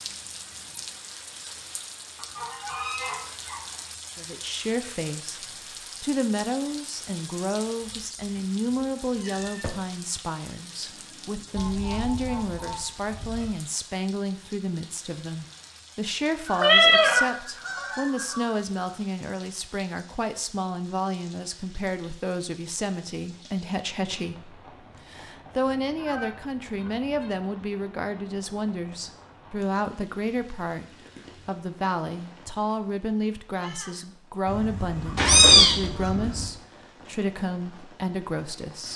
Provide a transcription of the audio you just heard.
With its sheer face, to the meadows and groves and innumerable yellow pine spires, with the meandering river sparkling and spangling through the midst of them. The sheer falls, except when the snow is melting in early spring, are quite small in volume as compared with those of Yosemite and Hetch Hetchy, though in any other country many of them would be regarded as wonders. Throughout the greater part of the valley, tall ribbon-leaved grasses grow in abundance, including bromus, triticum, and agrostis.